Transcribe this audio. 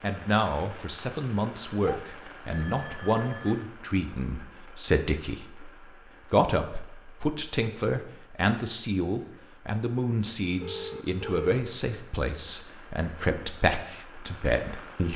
"And now for 7 months' work, and not one good dream," said Dickie. Got up, put Tinkler and the seal and the moon seeds into a very safe place, and crept back to bed.